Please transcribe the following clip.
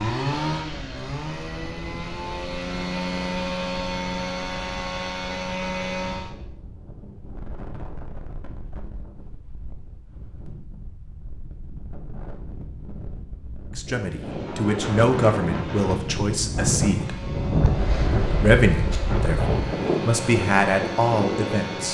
Extremity to which no government will of choice accede. Revenue, therefore, must be had at all events.